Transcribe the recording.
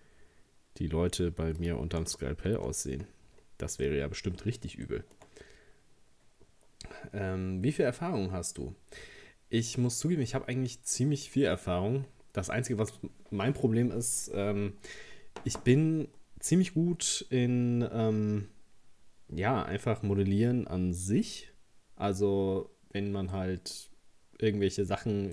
die Leute bei mir unterm Skalpell aussehen. Das wäre ja bestimmt richtig übel. Wie viel Erfahrung hast du? Ich muss zugeben, ich habe eigentlich ziemlich viel Erfahrung. Das Einzige, was mein Problem ist, ich bin ziemlich gut in einfach Modellieren an sich. Also wenn man halt irgendwelche Sachen